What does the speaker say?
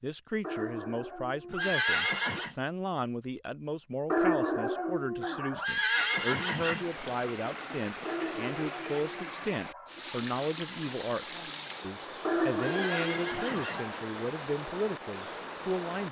This creature, his most prized possession, San Lan, with the utmost moral callousness, ordered to seduce me, urging her to apply without stint, and to its fullest extent, her knowledge of evil arts, as any man in the 20th century would have been politically, to align